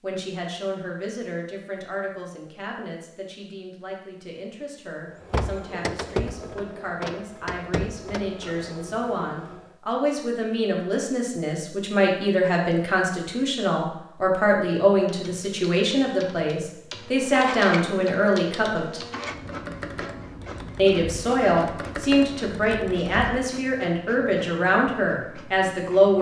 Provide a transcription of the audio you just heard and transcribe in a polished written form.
When she had shown her visitor different articles in cabinets that she deemed likely to interest her, some tapestries, wood carvings, ivories, miniatures, and so on, always with a mien of listlessness which might either have been constitutional or partly owing to the situation of the place, they sat down to an early cup of tea. Native soil seemed to brighten the atmosphere and herbage around her as the glow